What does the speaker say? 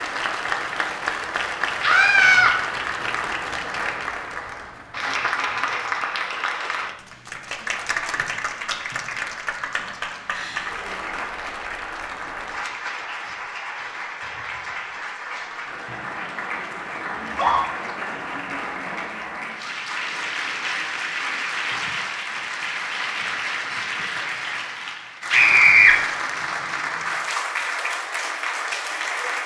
(no speech)